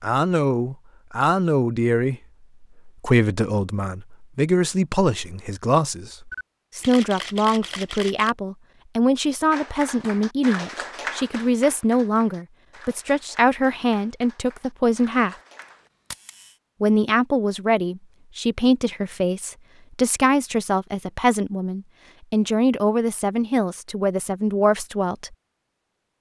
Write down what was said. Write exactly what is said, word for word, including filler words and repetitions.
I know, I know, dearie, quavered the old man, vigorously polishing his glasses. Snowdrop longed for the pretty apple, and when she saw the peasant woman eating it, she could resist no longer, but stretched out her hand and took the poisoned half. When the apple was ready, she painted her face, disguised herself as a peasant woman, and journeyed over the seven hills to where the seven dwarfs dwelt.